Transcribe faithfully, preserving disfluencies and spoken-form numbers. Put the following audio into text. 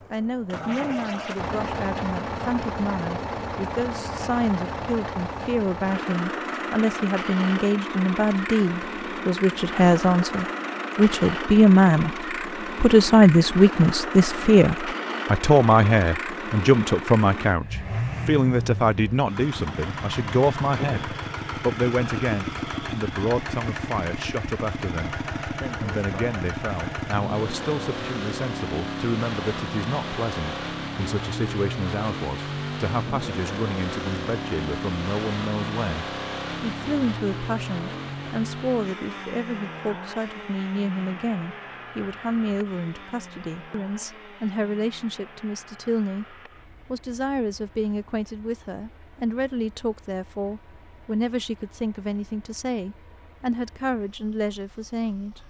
I know that no man could have rushed out in that frantic manner, with those signs of guilt and fear about him, unless he had been engaged in a bad deed, was Richard Hare's answer. Richard, be a man. Put aside this weakness, this fear. I tore my hair and jumped up from my couch, feeling that if I did not do something, I should go off my head. Up they went again, and the broad tongue of fire shot up after them. And then again they fell. Now I was still sufficiently sensible to remember that it is not pleasant, in such a situation as ours was, to have passengers running into one's bedchamber from no one knows where. He flew into a passion, and swore that if ever he caught sight of me near him again, he would hand me over into custody. And her relationship to Mister Tilney, was desirous of being acquainted with her, and readily talked therefore, whenever she could think of anything to say, and had courage and leisure for saying it.